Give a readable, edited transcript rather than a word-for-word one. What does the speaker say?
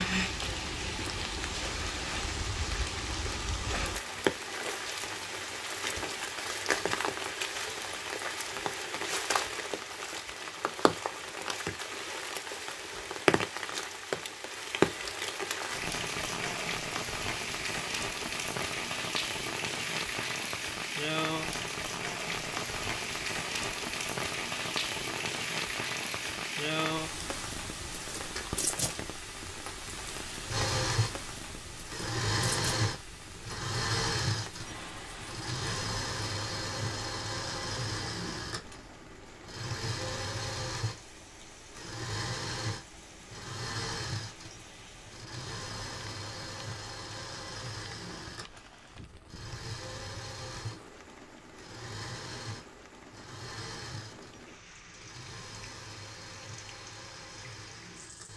(no speech)